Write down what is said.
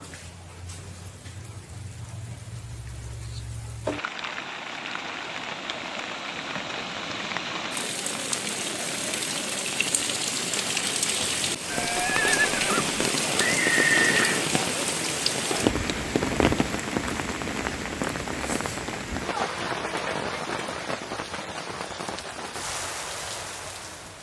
(no speech)